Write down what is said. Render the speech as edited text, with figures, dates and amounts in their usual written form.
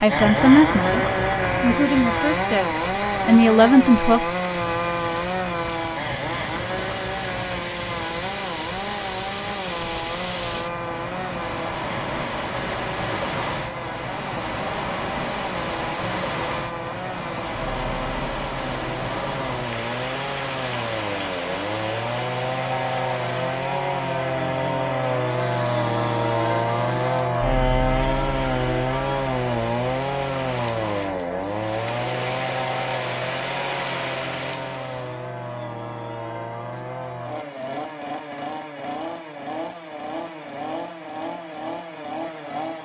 I've done some mathematics, including the first 6 and the 11th and 12th.